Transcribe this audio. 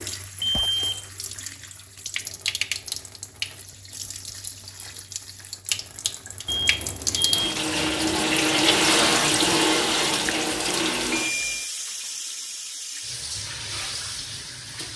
(no speech)